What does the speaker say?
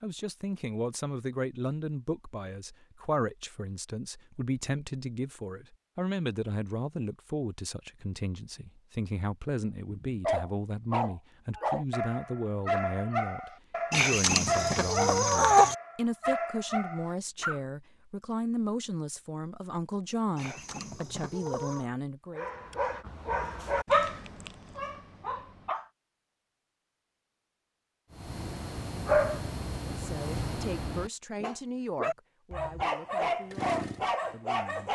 I was just thinking what some of the great London book buyers, Quaritch for instance, would be tempted to give for it. I remembered that I had rather looked forward to such a contingency, thinking how pleasant it would be to have all that money and cruise about the world on my own yacht, enjoying myself. In a thick-cushioned Morris chair reclined the motionless form of Uncle John, a chubby little man in a great... So, take first train to New York, where I will look after your...